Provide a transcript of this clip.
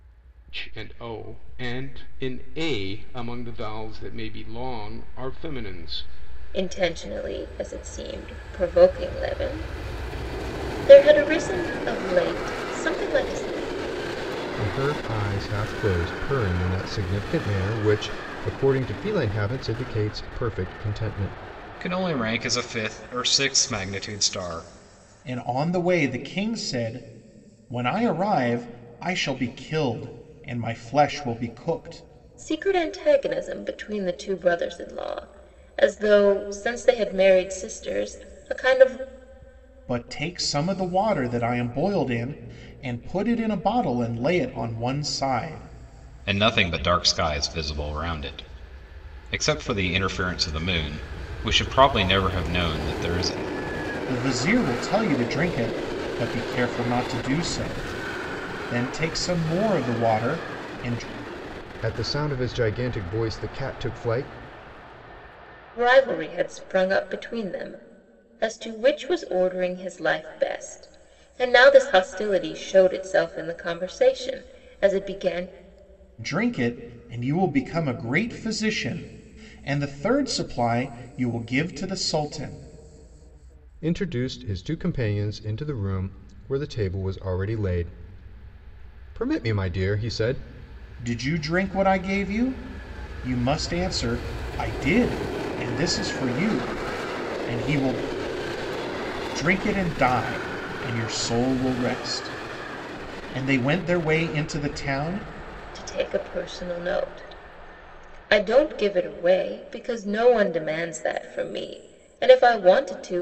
and O, and in A, among the vowels that may be long, are feminines. Intentionally, as it seemed, provoking Levin, there had arisen of late something like a sleep. Her eyes half closed, purring in that significant manner which, according to feline habits, indicates perfect contentment. Can only rank as a 5th or 6th magnitude star. And on the way the king said, "When I arrive, I shall be killed, and my flesh will be cooked." Secret antagonism between the two brothers-in-law, as though, since they had married sisters, a kind of... "But take some of the water that I am boiled in, and put it in a bottle and lay it on one side." And nothing but dark skies visible around it. Except for the interference of the moon, we should probably never have known that there is any. "The vizier will tell you to drink it, but be careful not to do so. Then take some more of the water and drink." At the sound of his gigantic voice, the cat took flight. Rivalry had sprung up between them, as to which was ordering his life best, and now this hostility showed itself in the conversation, as it began, "Drink it, and you will become a great physician, and the 3rd supply you will give to the Sultan." Introduced his 2 companions into the room where the table was already laid. "Permit me, my dear," he said. "Did you drink what I gave you? You must answer, 'I did, and this is for you.' And he will drink it and die, and your soul will rest." And they went their way into the town. To take a personal note. I don't give it away, because no one demands that from me, and if I wanted to,